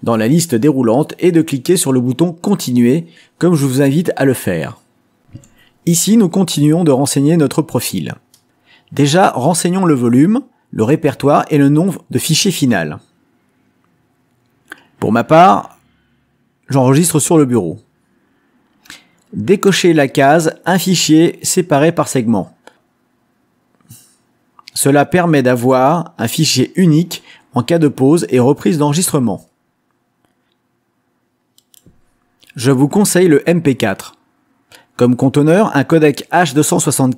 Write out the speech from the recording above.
dans la liste déroulante et de cliquer sur le bouton Continuer, comme je vous invite à le faire. Ici, nous continuons de renseigner notre profil. Déjà, renseignons le volume, le répertoire et le nom de fichier final. Pour ma part, j'enregistre sur le bureau. Décochez la case « Un fichier séparé par segment ». Cela permet d'avoir un fichier unique en cas de pause et reprise d'enregistrement. Je vous conseille le MP4. Comme conteneur, un codec H264